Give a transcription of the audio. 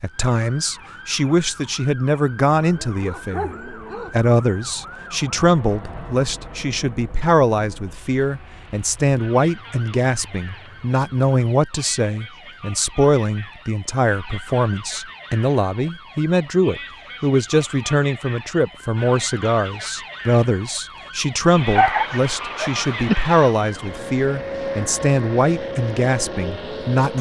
At times, she wished that she had never gone into the affair. At others, she trembled lest she should be paralyzed with fear and stand white and gasping, not knowing what to say and spoiling the entire performance. In the lobby, he met Druitt, who was just returning from a trip for more cigars. At others, she trembled lest she should be paralyzed with fear and stand white and gasping, not